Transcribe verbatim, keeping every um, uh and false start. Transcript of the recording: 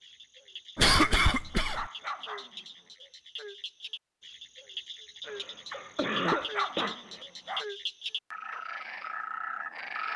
(no speech)